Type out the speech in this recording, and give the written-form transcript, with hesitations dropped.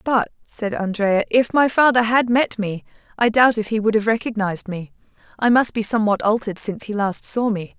"But," said Andrea, "if my father had met me, I doubt if he would have recognized me. I must be somewhat altered since he last saw me."